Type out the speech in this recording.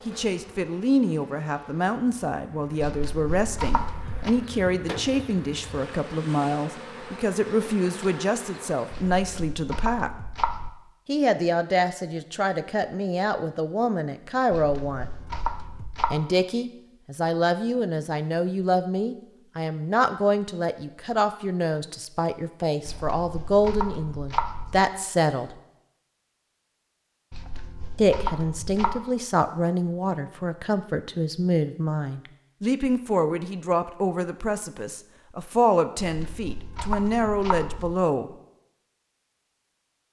He chased Fidolini over half the mountainside while the others were resting, and he carried the chafing dish for a couple of miles because it refused to adjust itself nicely to the path. He had the audacity to try to cut me out with a woman at Cairo once. And Dickie, as I love you and as I know you love me, I am not going to let you cut off your nose to spite your face for all the gold in England. That's settled. Dick had instinctively sought running water for a comfort to his mood of mind. Leaping forward, he dropped over the precipice, a fall of 10 feet, to a narrow ledge below.